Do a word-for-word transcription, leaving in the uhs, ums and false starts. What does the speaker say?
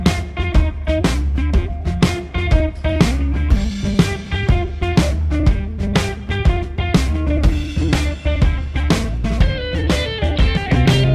(no speech)